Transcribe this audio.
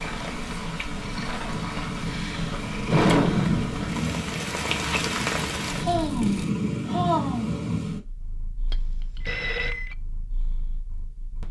(no speech)